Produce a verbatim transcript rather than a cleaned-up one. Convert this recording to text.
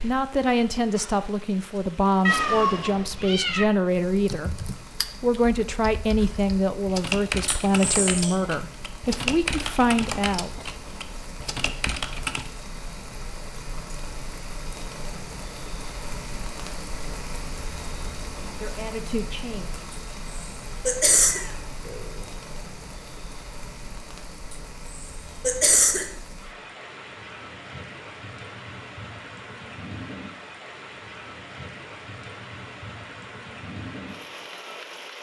Not that I intend to stop looking for the bombs or the jump space generator either. We're going to try anything that will avert this planetary murder. If we can find out their attitude changed.